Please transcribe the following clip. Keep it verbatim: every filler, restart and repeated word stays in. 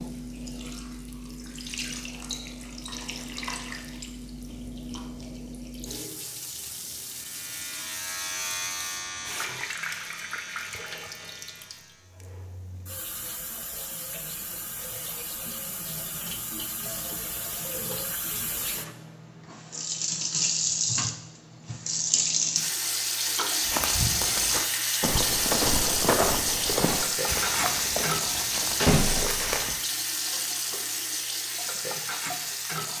Okay.